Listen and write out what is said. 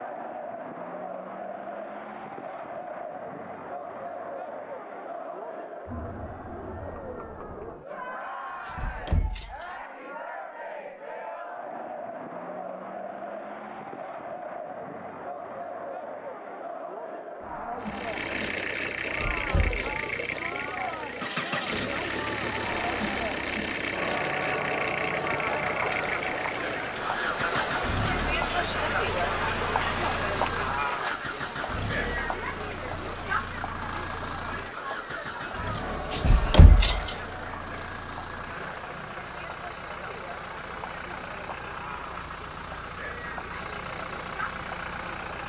(no speech)